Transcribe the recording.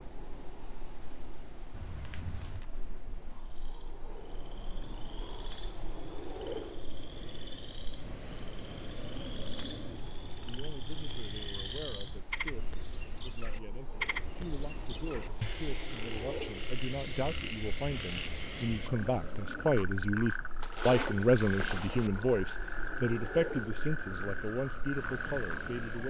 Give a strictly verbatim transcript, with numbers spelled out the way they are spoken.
The only visitor they were aware of that stood was not yet empty. He will lock the door to secure us from interruption. I do not doubt that you will find him when you come back as quiet as you leave life and resonance of the human voice, that it affected the senses like a once beautiful color faded away.